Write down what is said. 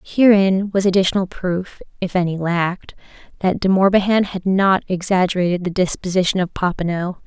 Herein was additional proof, if any lacked, that De Morbihan had not exaggerated the disposition of Popinot,